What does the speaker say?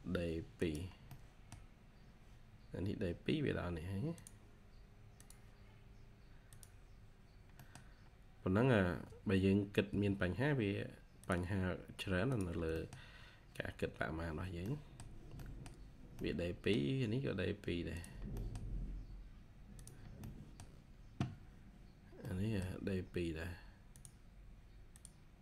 đây piនេះđây pi về đó này nhé còn nó bây giờ kịch miền bánh ha vì bánh ha chén là cả kịch bạn mà nói vậy vì đây pi này có đây pi đây anh ấy đây pi đây